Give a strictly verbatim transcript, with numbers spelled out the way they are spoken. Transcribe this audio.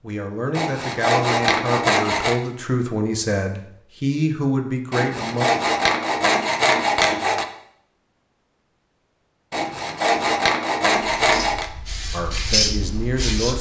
We are learning that the Galilean carpenter told the truth when he said, "He who would be great among..." that is near the north